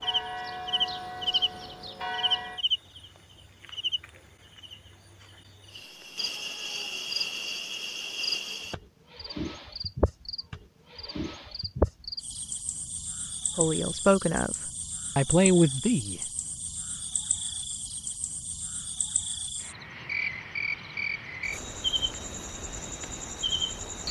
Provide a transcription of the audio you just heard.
Wheel spoken of. I play with thee.